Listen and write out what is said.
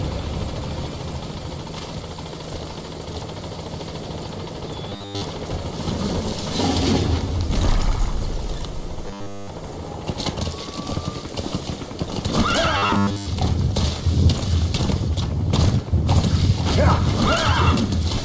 (no speech)